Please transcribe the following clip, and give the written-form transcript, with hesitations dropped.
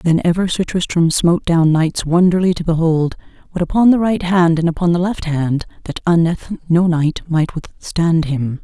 Then ever Sir Tristram smote down knights wonderly to behold, what upon the right hand and upon the left hand, that unneth no knight might withstand him.